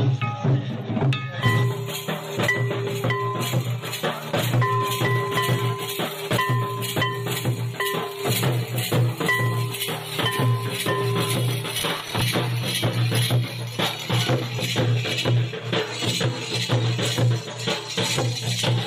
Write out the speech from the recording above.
(no speech)